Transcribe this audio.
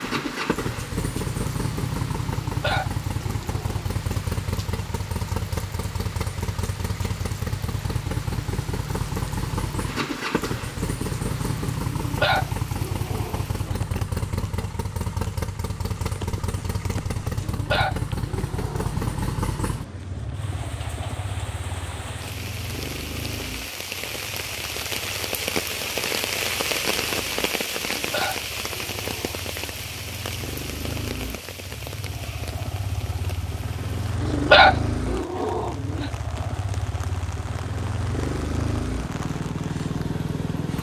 (no speech)